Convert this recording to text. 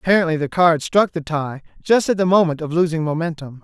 Apparently the card struck the tie just at the moment of losing momentum.